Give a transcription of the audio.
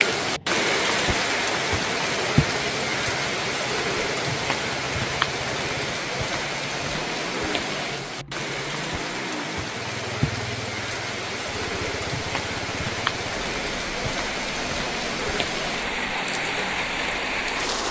(no speech)